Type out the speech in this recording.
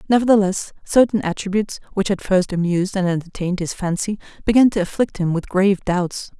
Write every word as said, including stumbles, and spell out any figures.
Nevertheless, certain attributes, which at first amused and entertained his fancy, began to afflict him with grave doubts.